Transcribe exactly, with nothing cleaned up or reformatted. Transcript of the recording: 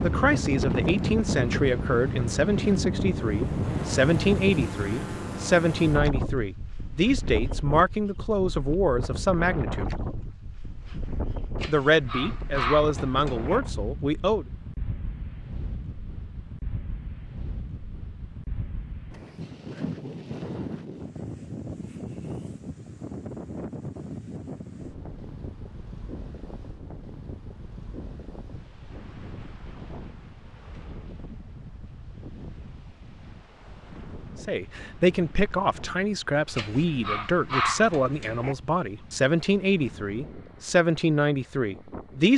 The crises of the eighteenth century occurred in seventeen sixty-three, seventeen eighty-three, seventeen ninety-three, these dates marking the close of wars of some magnitude. The Red Beet, as well as the Mongol Wurzel, we owed. Say, they can pick off tiny scraps of weed or dirt which settle on the animal's body. seventeen eighty-three, seventeen ninety-three. These